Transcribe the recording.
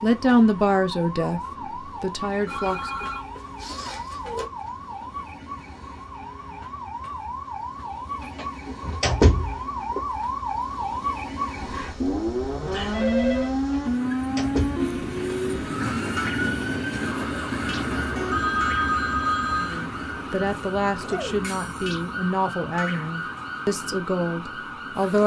Let down the bars, O death, the tired flocks. But at the last it should not be a novel agony. Fists of gold, although